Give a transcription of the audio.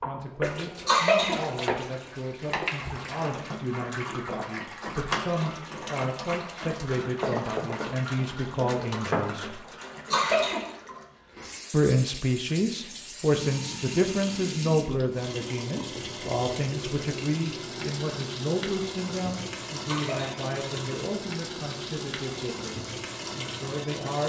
Consequently, not all electrotropic countries are united with bodies, but some are quite separated from bodies, and these we call angels. We're in species, for since the difference is nobler than the genus, all things which agree in what is noblest in them agree likewise in their ultimate constitutive difference. In short, they are